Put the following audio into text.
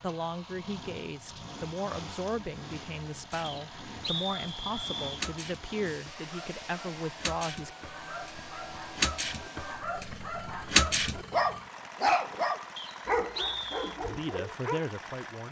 The longer he gazed, the more absorbing became the spell, the more impossible did it appear that he could ever withdraw his Vita, for there's a fight worn